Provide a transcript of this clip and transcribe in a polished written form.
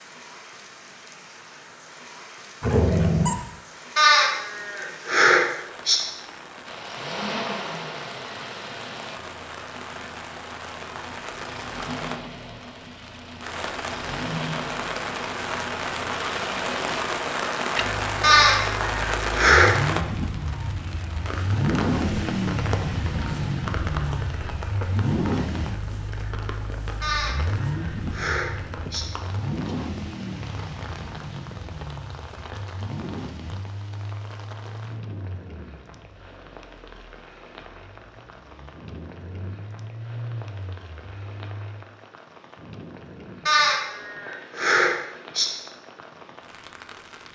(no speech)